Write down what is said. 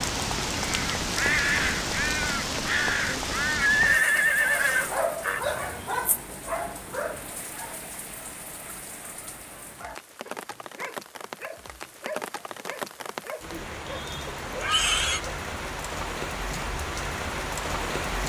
(no speech)